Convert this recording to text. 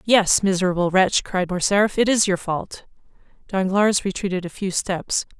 "Yes, miserable wretch," cried Morcerf, "it is your fault." Danglars retreated a few steps.